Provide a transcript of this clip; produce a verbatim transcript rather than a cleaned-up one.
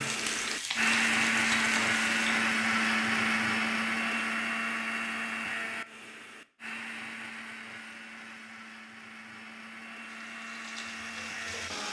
(no speech)